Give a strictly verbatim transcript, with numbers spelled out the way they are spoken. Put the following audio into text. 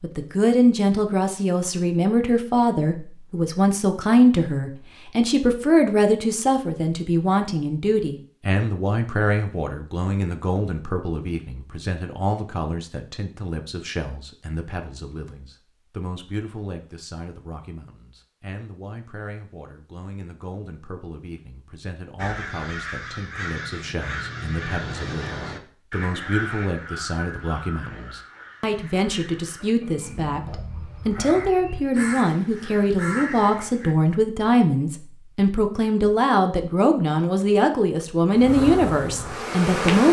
But the good and gentle Graciosa remembered her father, who was once so kind to her, and she preferred rather to suffer than to be wanting in duty. And the wide prairie of water, glowing in the gold and purple of evening, presented all the colors that tint the lips of shells and the petals of lilies. The most beautiful lake this side of the Rocky Mountains. And the wide prairie of water, glowing in the gold and purple of evening, presented all the colors that tint the lips of shells and the petals of lilies. The most beautiful lake this side of the Rocky Mountains. Might venture to dispute this fact, until there appeared one who carried a little box adorned with diamonds, and proclaimed aloud that Grognon was the ugliest woman in the universe, and that the most